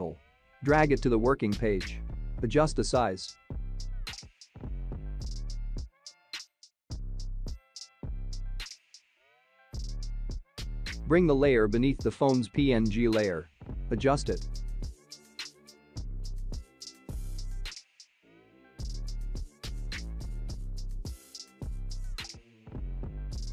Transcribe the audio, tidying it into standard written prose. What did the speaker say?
Drag it to the working page. Adjust the size. Bring the layer beneath the phone's PNG layer. Adjust it.